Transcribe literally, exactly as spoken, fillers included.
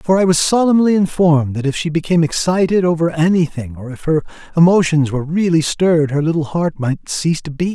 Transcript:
For I was solemnly informed that if she became excited over anything, or if her emotions were really stirred, her little heart might cease to beat.